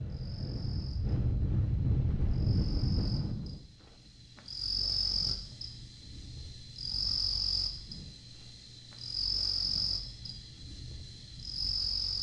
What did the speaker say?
(no speech)